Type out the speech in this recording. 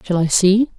Shall I see?